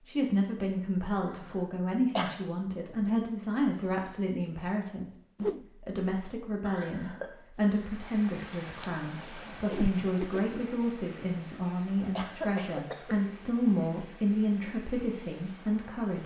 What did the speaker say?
She has never been compelled to forego anything she wanted, and her desires are absolutely imperative. A domestic rebellion and a pretender to his crown, Buffy enjoyed great resources in his army and treasure, and still more in the intrepidity and courage